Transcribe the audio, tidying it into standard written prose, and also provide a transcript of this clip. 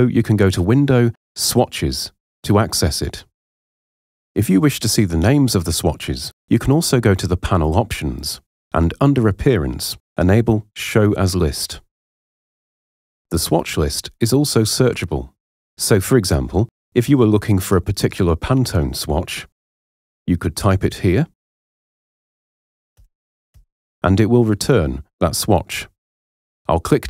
you can go to Window, Swatches to access it. If you wish to see the names of the swatches, you can also go to the panel options and under Appearance, enable Show as List. The swatch list is also searchable. So for example, if you were looking for a particular Pantone swatch, you could type it here and it will return that swatch. I'll click